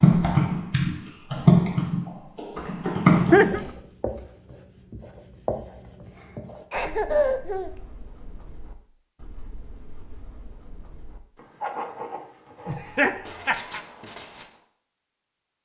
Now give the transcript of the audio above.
(no speech)